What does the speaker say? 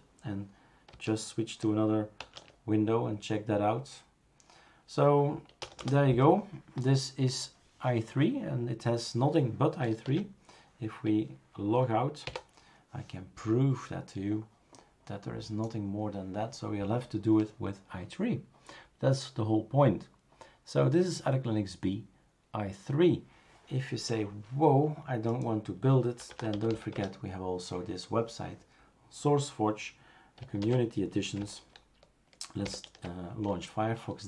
and just switch to another window and check that out. So there you go. This is i3 and it has nothing but i3. If we log out, I can prove that to you that there is nothing more than that. So you'll have to do it with i3. That's the whole point. So this is Attic Linux B i3. If you say, whoa, I don't want to build it, then don't forget we have also this website, SourceForge, the community editions. Let's launch Firefox